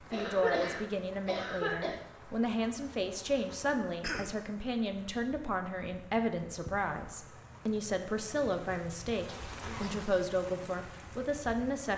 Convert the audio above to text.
Theodora was beginning a minute later, when the handsome face changed suddenly as her companion turned upon her in evident surprise. "And you said Priscilla by mistake," interposed Oglethorpe, with a sudden necessity